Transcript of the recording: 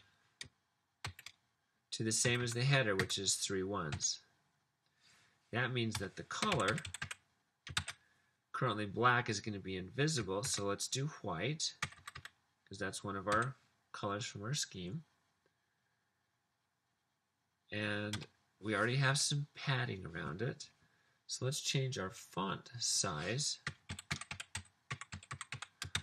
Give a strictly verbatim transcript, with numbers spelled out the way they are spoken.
to the same as the header, which is three ones. That means that the color, currently black, is going to be invisible, so let's do white, because that's one of our colors from our scheme. And we already have some padding around it, so let's change our font size